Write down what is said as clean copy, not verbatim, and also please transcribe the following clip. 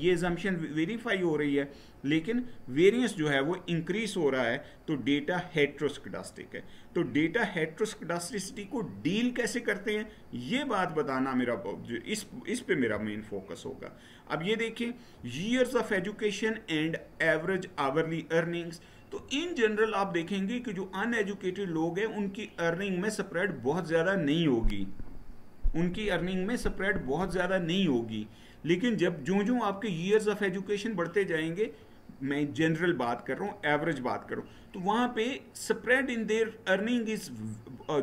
ये assumption verify हो रही है, लेकिन वेरिएंस जो है वो इंक्रीज हो रहा है, तो डेटा हेट्रोस्केडास्टिक है। तो डेटा हेट्रोस्केडास्टिसिटी को डील कैसे करते हैं, ये बात बताना मेरा इस पे मेरा मेन फोकस होगा। अब ये देखिए, years of education and average hourly earnings. तो इन जनरल आप देखेंगे कि जो अनएजुकेटेड लोग हैं उनकी अर्निंग में स्प्रेड बहुत ज़्यादा नहीं होगी, लेकिन जब जो आपके ईयर्स ऑफ एजुकेशन बढ़ते जाएंगे, मैं जनरल बात कर रहा हूँ, एवरेज बात कर रहा हूँ, तो वहाँ पे spread in their earning is